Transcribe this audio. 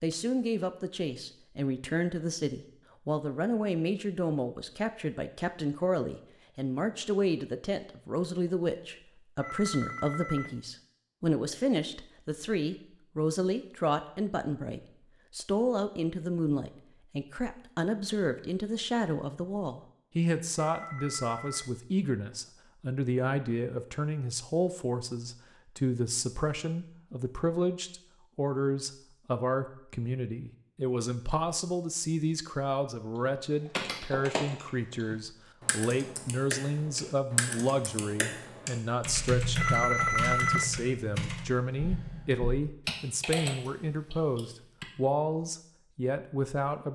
They soon gave up the chase and returned to the city, while the runaway Majordomo was captured by Captain Coralie and marched away to the tent of Rosalie the Witch, a prisoner of the Pinkies. When it was finished, the three, Rosalie, Trot, and Button-Bright, stole out into the moonlight and crept unobserved into the shadow of the wall. He had sought this office with eagerness, under the idea of turning his whole forces to the suppression of the privileged orders of our community. It was impossible to see these crowds of wretched, perishing creatures, late nurslings of luxury, and not stretch out a hand to save them. Germany, Italy, and Spain were interposed, walls yet without a